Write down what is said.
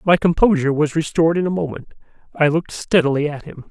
My composure was restored in a moment. I looked steadily at him.